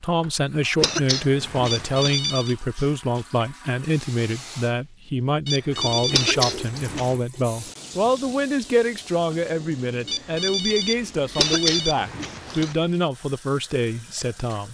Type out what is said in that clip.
Tom sent a short note to his father telling of the proposed long flight and intimated that he might make a call in Shopton if all went well. Well, the wind is getting stronger every minute, and it will be against us on the way back. We've done enough for the first day, said Tom.